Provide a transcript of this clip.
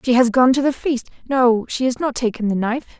She has gone to the feast. No, she has not taken the knife.